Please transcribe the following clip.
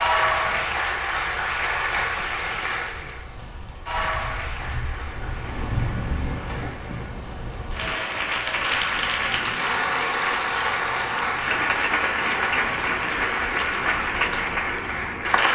(no speech)